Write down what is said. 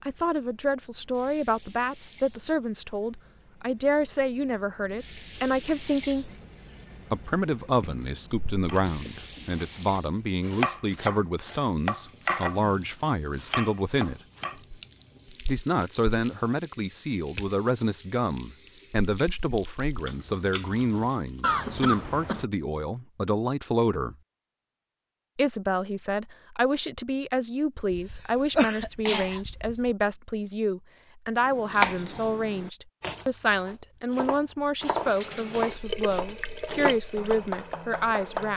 I thought of a dreadful story about the bats that the servants told. I dare say you never heard it, and I kept thinking... A primitive oven is scooped in the ground, and its bottom being loosely covered with stones, a large fire is kindled within it. These nuts are then hermetically sealed with a resinous gum, and the vegetable fragrance of their green rind soon imparts to the oil a delightful odor. Isabel, he said, I wish it to be as you please. I wish matters to be arranged as may best please you, and I will have them so arranged. She was silent, and when once more she spoke, her voice was low, curiously rhythmic, her eyes rapt.